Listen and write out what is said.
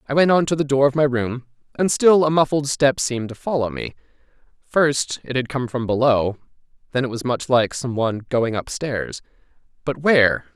I went on to the door of my room, and still a muffled step seemed to follow me. First, it had come from below, then it was much like someone going upstairs. But where?